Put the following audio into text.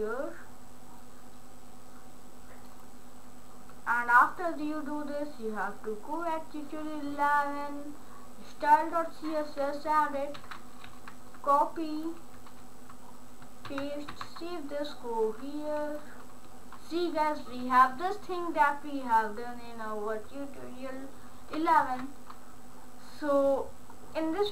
here. And after you do this, you have to go at tutorial 11, style.css, add it, copy, paste, save this, go here. See guys, we have this thing that we have done in our tutorial 11. So in this